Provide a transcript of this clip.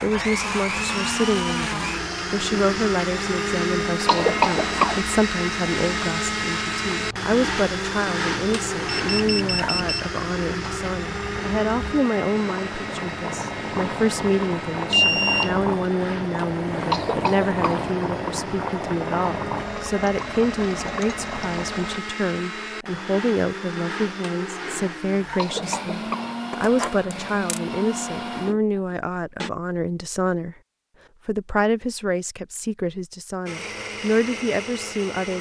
It was Mrs. Montefiore sitting room again, where she wrote her letters and examined household accounts, and sometimes had an old gossip in for tea. I was but a child and innocent, learning my art of honor and dishonor. I had often in my own mind pictured this, my first meeting with Alicia, now in one way, now in another, but never had I dreamed of her speaking to me at all, so that it came to me as a great surprise when she turned, and holding out her lovely hands, said very graciously, I was but a child and innocent, nor knew I aught of honor and dishonor. For the pride of his race kept secret his dishonor, nor did he ever seem other